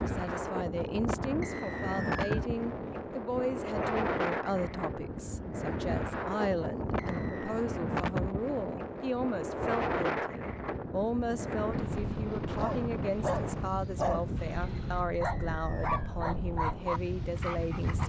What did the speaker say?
To satisfy their instincts for father baiting, the boys had to include other topics, such as Ireland and a proposal for home rule. He almost felt guilty, almost felt as if he were plotting against his father's welfare. Darius glowered upon him with heavy, desolating